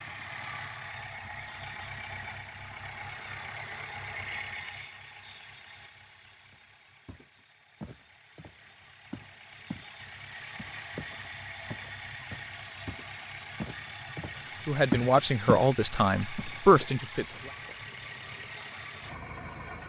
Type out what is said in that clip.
who had been watching her all this time, burst into fits of laughter.